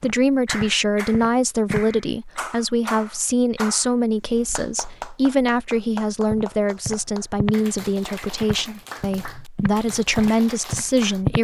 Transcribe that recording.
The dreamer, to be sure, denies their validity, as we have seen in so many cases, even after he has learned of their existence by means of the interpretation. That is a tremendous decision,